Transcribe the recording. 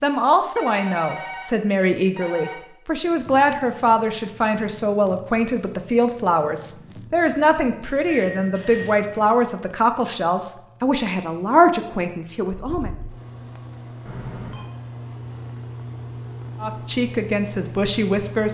"Them also I know," said Mary eagerly, for she was glad her father should find her so well acquainted with the field flowers. "There is nothing prettier than the big white flowers of the cockle shells. I wish I had a large acquaintance here with all my..." Soft cheek against his bushy whiskers,